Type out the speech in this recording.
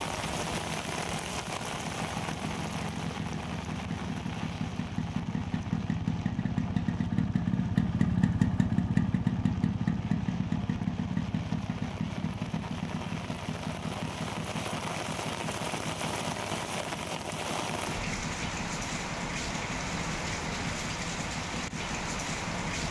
(no speech)